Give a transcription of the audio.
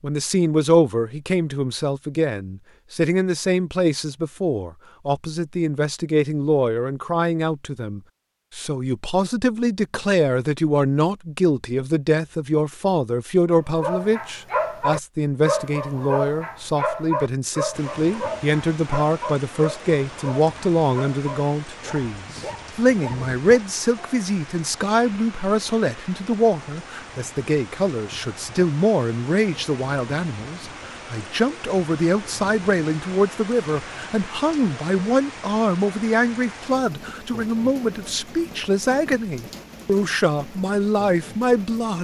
When the scene was over, he came to himself again, sitting in the same place as before, opposite the investigating lawyer, and crying out to them, "So you positively declare that you are not guilty of the death of your father, Fyodor Pavlovitch?" asked the investigating lawyer, softly but insistently. He entered the park by the first gate and walked along under the gaunt trees. Flinging my red silk visite and sky-blue parasolette into the water, lest the gay colours should still more enrage the wild animals, I jumped over the outside railing towards the river and hung by one arm over the angry flood during a moment of speechless agony. Grusha, my life, my blood,